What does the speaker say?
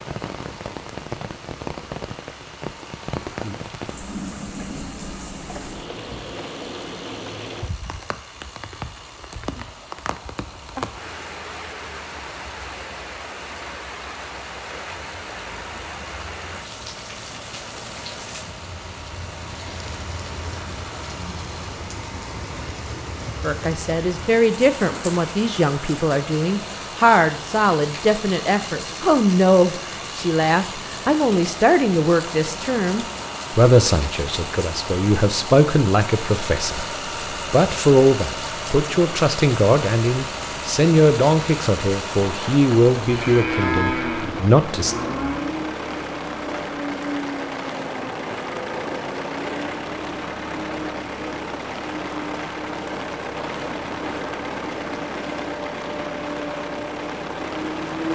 Work, I said, is very different from what these young people are doing. Hard, solid, definite effort. Oh no, she laughed. I'm only starting to work this term. Brother Sancho, said Carrasco, you have spoken like a professor. But for all that, put your trust in God and in Señor Don Quixote, for he will give you a kingdom not to steal.